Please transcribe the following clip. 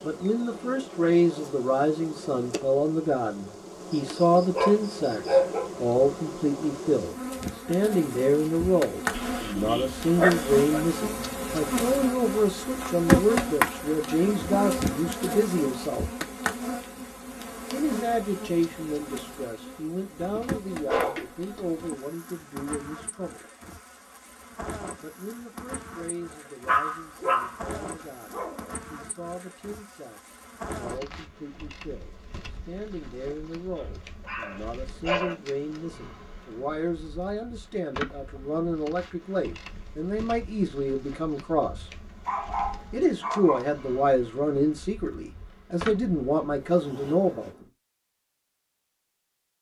But in the first rays of the rising sun fell on the garden, he saw the tin sacks all completely filled, standing there in a row, and not a single grain missing. Like throwing over a switch on the workbench where James Darcy used to busy himself. In his agitation and distress, he went down to the yard to think over what he could do in his trouble. But when the first rays of the rising sun fell on the garden, he saw the tin sacks all completely filled, standing there in a row, and not a single grain missing. The wires, as I understand it, are to run an electric lathe, and they might easily have become crossed. It is true I had the wires run in secretly, as I didn't want my cousin to know about them.